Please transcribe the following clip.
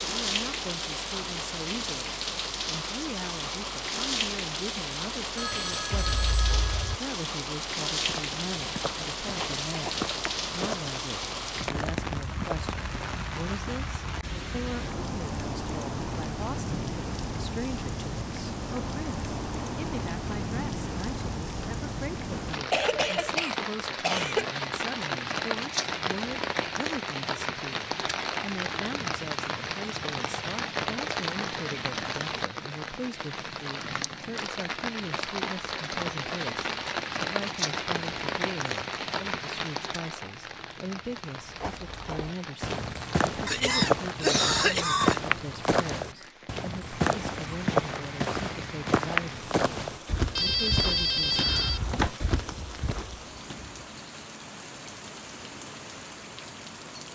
We are not going to escape me so easily. In 3 hours we shall come here and give me another proof of your cleverness." Now the Hebrews called it food manna, but it can't be man. In our language we ask another question. What is this? They were accompanied, I was told, by Boston, a stranger to us. "Oh, Prince, give me back my dress, and I shall be forever grateful to you." They seemed most charming, when suddenly horse, wood, everything disappeared, and they found themselves at the place where they started. Perhaps they indicated their objective and were pleased with the food. Certain charcuterie of sweetness and pleasant taste, but life in its body peculiar, full of the sweet spices, of a bigness equal to Billy Anderson. They persuaded the Hebrews to come on account of their sparrows, and had promised to render her whatever secret they desired to see, in case they would do so.